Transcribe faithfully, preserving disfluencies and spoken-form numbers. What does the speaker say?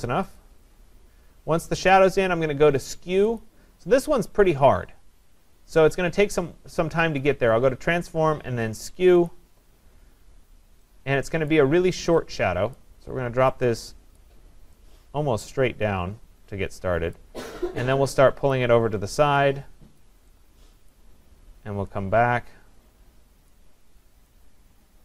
enough. Once the shadow's in, I'm going to go to skew. So this one's pretty hard. So it's going to take some, some time to get there. I'll go to transform and then skew. And it's going to be a really short shadow. So we're going to drop this almost straight down to get started. And then we'll start pulling it over to the side. And we'll come back.